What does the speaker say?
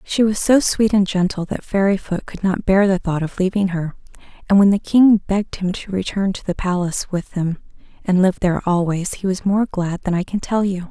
She was so sweet and gentle that Fairyfoot could not bear the thought of leaving her, and when the king begged him to return to the palace with them and live there always, he was more glad than I can tell you.